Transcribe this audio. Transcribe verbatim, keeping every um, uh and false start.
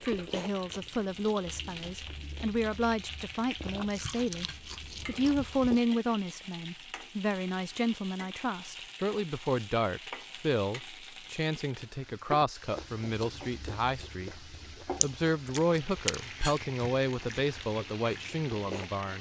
True, the hills are full of lawless fellows, and we are obliged to fight them almost daily. But you have fallen in with honest men, very nice gentlemen, I trust." Shortly before dark, Phil, chancing to take a cross cut from Middle Street to High Street, observed Roy Hooker pelting away with a baseball at the white shingle on the barn.